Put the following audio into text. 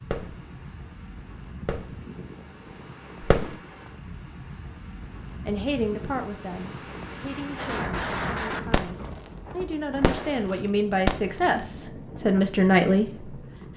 and hating to part with them. Hating change every time. I do not understand what you mean by success, said Mr. Knightley.